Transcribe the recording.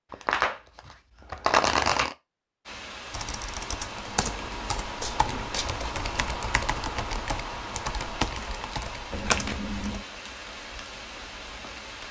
(no speech)